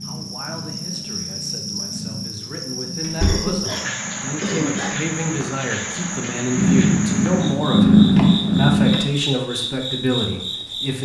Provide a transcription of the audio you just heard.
How wild a history, I said to myself, is written within that bosom. Then came a craving desire to keep the man in view, to know more of him, affectation of respectability,